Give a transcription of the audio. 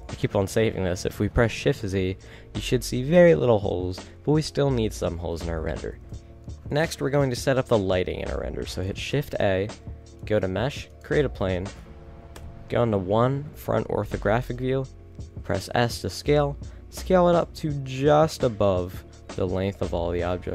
I keep on saving this. If we press Shift Z, you should see very little holes, but we still need some holes in our render. Next, we're going to set up the lighting in our render, so hit Shift A, go to Mesh, create a plane, go into 1, front orthographic view, press S to scale, scale it up to just above the length of all the objects.